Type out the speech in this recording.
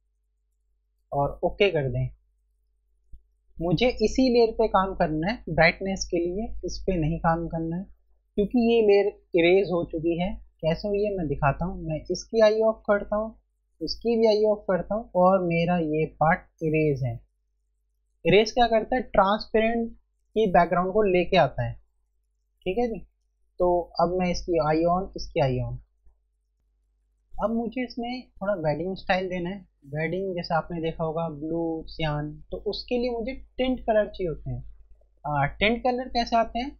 और ओके कर दें। मुझे इसी लेयर पे काम करना है, ब्राइटनेस के लिए इस पे नहीं काम करना है क्योंकि ये लेयर इरेज हो चुकी है। कैसे हुई है मैं दिखाता हूँ। मैं इसकी आई ऑफ करता हूँ, इसकी भी आई ऑफ करता हूँ और मेरा ये पार्ट इरेज है। इरेज क्या करता है, ट्रांसपेरेंट की बैकग्राउंड को लेके आता है। ठीक है जी। तो अब मैं इसकी आई ऑन, इसकी आई ऑन। अब मुझे इसमें थोड़ा वेडिंग स्टाइल देना है। वेडिंग जैसे आपने देखा होगा ब्लू सियान, तो उसके लिए मुझे टिंट कलर चाहिए होते हैं। टिंट कलर कैसे आते हैं,